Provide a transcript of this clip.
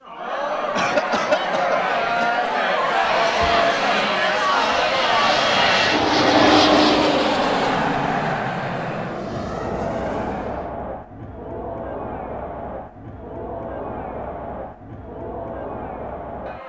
(no speech)